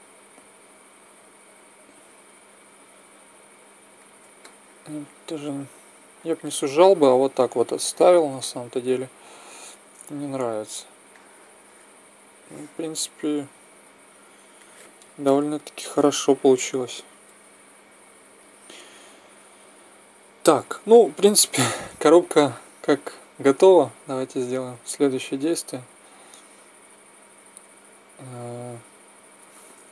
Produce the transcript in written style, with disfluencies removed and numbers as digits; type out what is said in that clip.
Тоже я бы не сужал бы, а вот так вот оставил на самом-то деле. Мне нравится. В принципе, довольно-таки хорошо получилось. Так, ну, в принципе, коробка как готова. Давайте сделаем следующее действие.